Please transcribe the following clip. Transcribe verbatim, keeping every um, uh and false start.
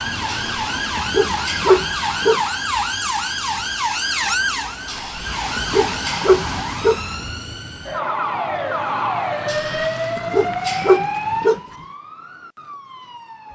(no speech)